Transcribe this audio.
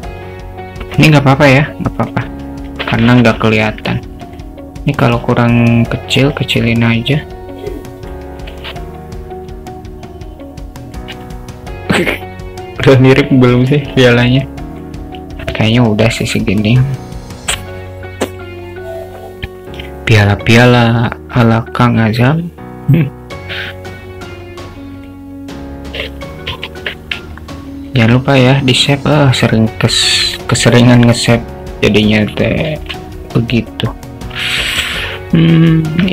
Ini nggak apa-apa ya, nggak apa-apa karena nggak kelihatan. Ini kalau kurang kecil, kecilin aja. Udah mirip belum sih pialanya? Kayaknya udah sih segini. Piala-piala ala Kang Azam. Jangan lupa ya di save. Sering keseringan nge-save jadinya teh begitu.